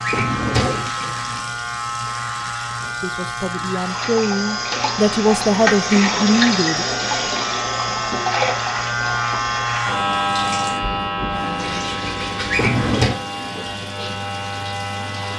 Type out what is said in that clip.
This was probably untrue, that he was the head of the Immediate.